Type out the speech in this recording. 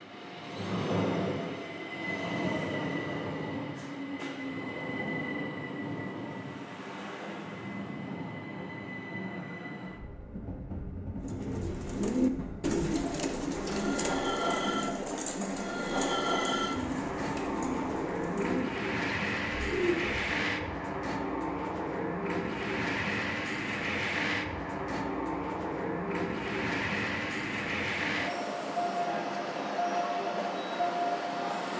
(no speech)